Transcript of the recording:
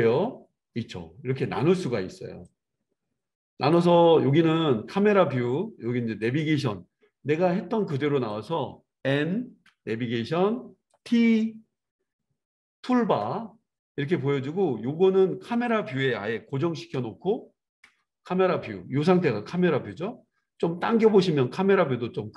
있죠. 이렇게 나눌 수가 있어요. 나눠서 여기는 카메라 뷰, 여기 이제 내비게이션. 내가 했던 그대로 나와서 N, 내비게이션, T, 툴바 이렇게 보여주고, 요거는 카메라 뷰에 아예 고정시켜 놓고 카메라 뷰, 이 상태가 카메라 뷰죠. 좀 당겨 보시면 카메라 뷰도 좀